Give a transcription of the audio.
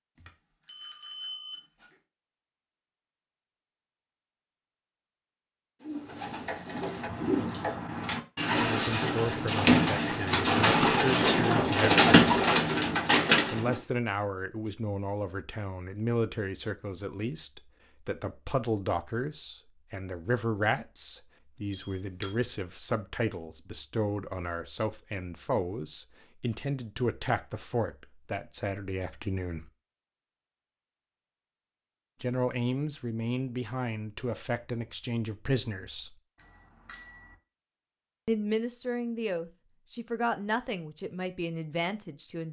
In store for in less than an hour, it was known all over town, in military circles at least, that the Puddle Dockers and the River Rats, these were the derisive subtitles bestowed on our South End foes, intended to attack the fort that Saturday afternoon. General Ames remained behind to effect an exchange of prisoners. In administering the oath, she forgot nothing which it might be an advantage to